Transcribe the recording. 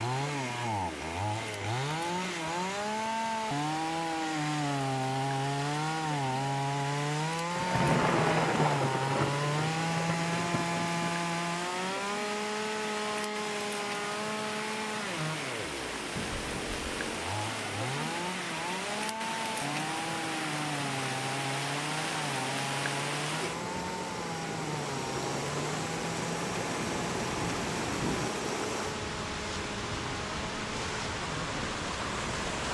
(no speech)